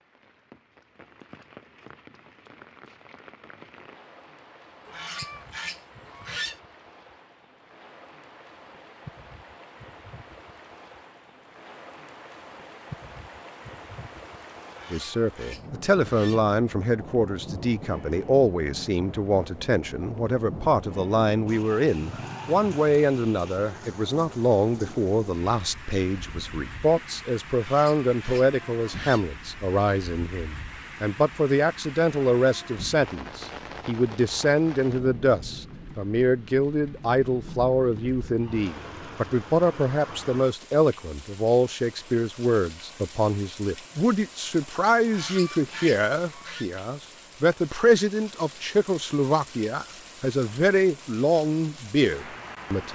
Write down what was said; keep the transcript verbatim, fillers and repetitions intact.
His circle. The telephone line from headquarters to D Company always seemed to want attention, whatever part of the line we were in. One way and another, it was not long before the last page was reached. Thoughts as profound and poetical as Hamlet's arise in him, and but for the accidental arrest of sentence, he would descend into the dust, a mere gilded, idle flower of youth indeed, but with what are perhaps the most eloquent of all Shakespeare's words upon his lips. "Would it surprise you to hear," he asked, "that the President of Czechoslovakia has a very long beard?"